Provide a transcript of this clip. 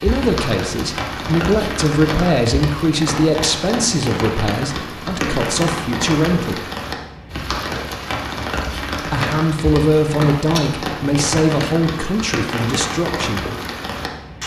In other cases, neglect of repairs increases the expenses of repairs and cuts off future rental. A handful of earth on a dike may save a whole country from destruction.